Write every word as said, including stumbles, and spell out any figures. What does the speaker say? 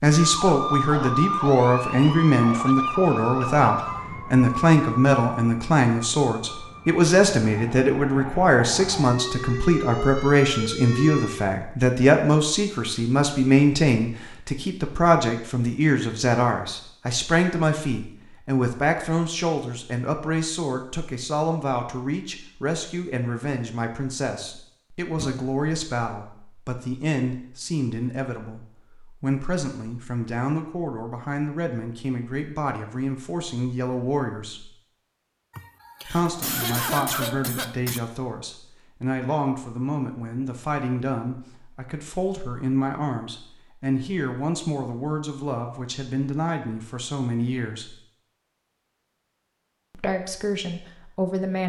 As he spoke, we heard the deep roar of angry men from the corridor without, and the clank of metal and the clang of swords. It was estimated that it would require six months to complete our preparations in view of the fact that the utmost secrecy must be maintained to keep the project from the ears of Zadaris. I sprang to my feet, and with back-thrown shoulders and upraised sword took a solemn vow to reach, rescue, and revenge my princess. It was a glorious battle, but the end seemed inevitable, when presently from down the corridor behind the red men came a great body of reinforcing yellow warriors. Constantly my thoughts reverted to Dejah Thoris, and I longed for the moment when, the fighting done, I could fold her in my arms, and hear once more the words of love which had been denied me for so many years. Our excursion over the man